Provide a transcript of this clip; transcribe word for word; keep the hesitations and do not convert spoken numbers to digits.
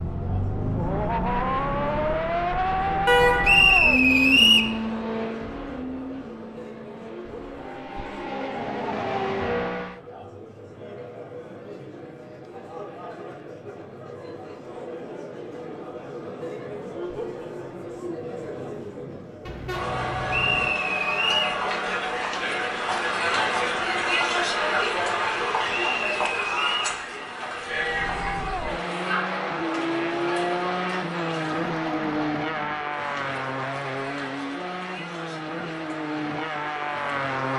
(no speech)